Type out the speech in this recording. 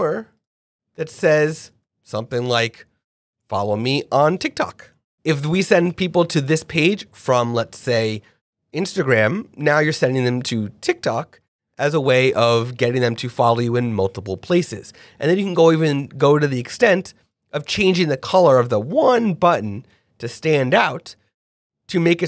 that says something like, follow me on TikTok. If we send people to this page from, let's say, Instagram, now you're sending them to TikTok as a way of getting them to follow you in multiple places. And then you can go to the extent of changing the color of the one button to stand out to make a